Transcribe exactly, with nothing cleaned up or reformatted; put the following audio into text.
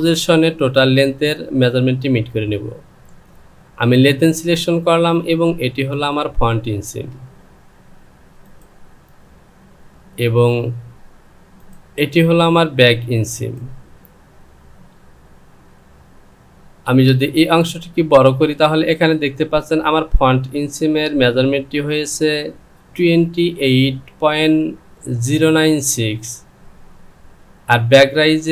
প্রজেকশনের total লেন্থের মেজারমেন্টটি meet করে নেব। আমি লেন্থ সিলেকশন করলাম এবং এটি হলো আমার ফন্ট ইনসিম এবং এটি হলো আমার ব্যাক ইনসিম। আমি যদি এই অংশটিকে বড় করি তাহলে এখানে দেখতে পাচ্ছেন আমার ফন্ট ইনসিমের মেজারমেন্টটি হয়েছে twenty eight point zero nine six আর ব্যাক রাইজে